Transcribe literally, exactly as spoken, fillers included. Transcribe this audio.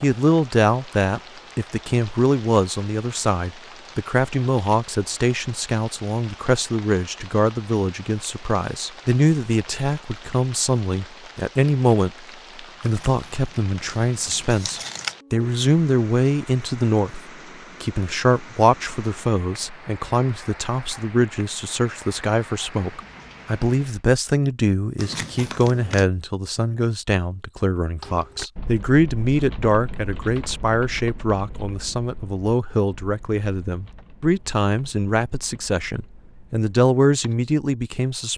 He had little doubt that, if the camp really was on the other side, the crafty Mohawks had stationed scouts along the crest of the ridge to guard the village against surprise. They knew that the attack would come suddenly, at any moment, and the thought kept them in trying suspense. They resumed their way into the north, keeping a sharp watch for their foes, and climbing to the tops of the ridges to search the sky for smoke. I believe the best thing to do is to keep going ahead until the sun goes down, declared Running Fox. They agreed to meet at dark at a great spire-shaped rock on the summit of a low hill directly ahead of them. Three times in rapid succession, and the Delawares immediately became suspicious